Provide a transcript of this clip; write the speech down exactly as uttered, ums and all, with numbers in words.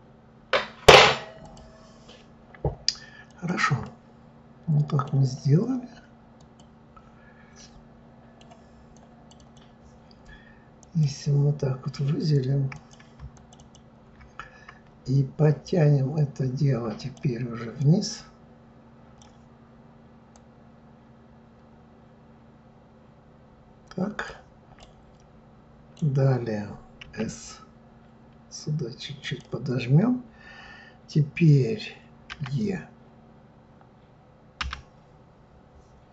Хорошо. Вот так мы сделали. Если мы так вот выделим и подтянем это дело теперь уже вниз, так, далее S сюда чуть-чуть подожмем, теперь E.